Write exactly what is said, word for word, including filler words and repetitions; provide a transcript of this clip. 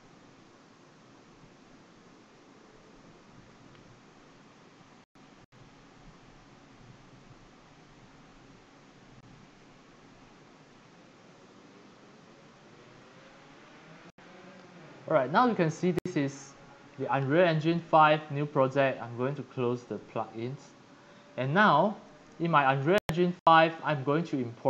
Alright, now you can see this is the Unreal Engine five new project. I'm going to close the plugins. And now, in my Unreal Engine five, I'm going to import